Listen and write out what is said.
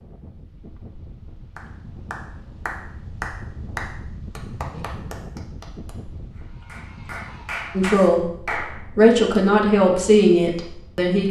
Control. Rachel could not help seeing it, and he